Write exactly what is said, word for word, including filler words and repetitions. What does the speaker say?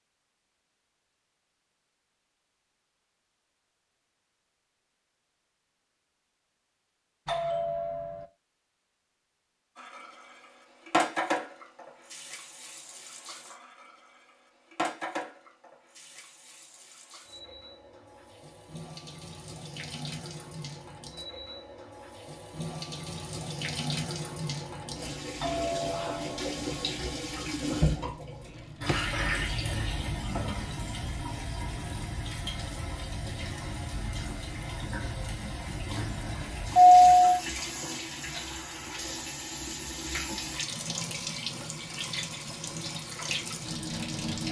(no speech)